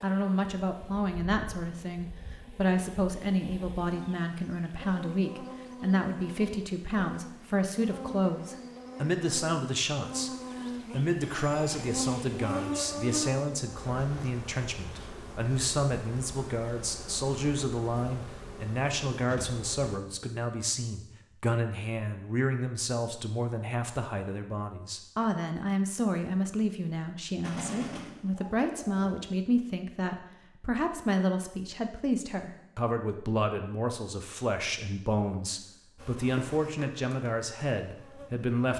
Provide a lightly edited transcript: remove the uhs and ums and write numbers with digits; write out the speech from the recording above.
I don't know much about plowing and that sort of thing, but I suppose any able-bodied man can earn £1 a week, and that would be £52 for a suit of clothes. Amid the sound of the shots, amid the cries of the assaulted guards, the assailants had climbed the entrenchment, on whose summit municipal guards, soldiers of the line, and National Guards from the suburbs could now be seen, gun in hand, rearing themselves to more than half the height of their bodies. "Ah, then, I am sorry I must leave you now," she answered, with a bright smile which made me think that perhaps my little speech had pleased her. Covered with blood and morsels of flesh and bones, but the unfortunate Jemadar's head had been left